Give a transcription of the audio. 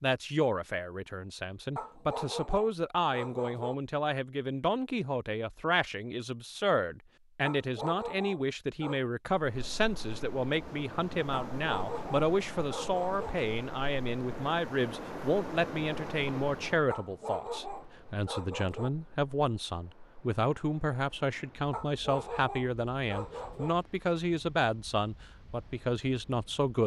That's your affair, returned Samson. But to suppose that I am going home until I have given Don Quixote a thrashing is absurd, and it is not any wish that he may recover his senses that will make me hunt him out now, but a wish for the sore pain I am in with my ribs won't let me entertain more charitable thoughts. Answered the gentleman, have one son, without whom perhaps I should count myself happier than I am, not because he is a bad son, but because he is not so good